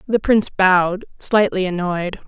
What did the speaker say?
The prince bowed, slightly annoyed.